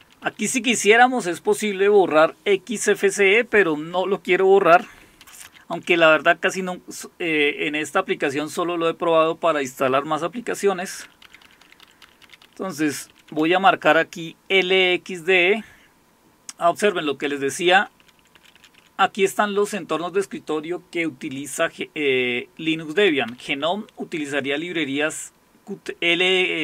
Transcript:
Aquí si quisiéramos es posible borrar XFCE, pero no lo quiero borrar. Aunque la verdad casi no, en esta aplicación solo lo he probado para instalar más aplicaciones. Entonces voy a marcar aquí LXDE. Observen lo que les decía. Aquí están los entornos de escritorio que utiliza Linux Debian. GNOME utilizaría librerías